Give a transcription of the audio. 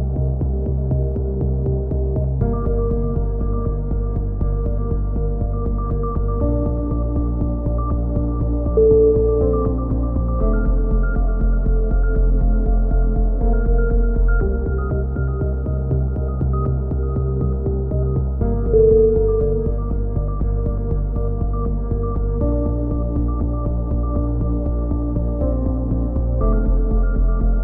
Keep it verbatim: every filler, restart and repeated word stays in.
(no speech)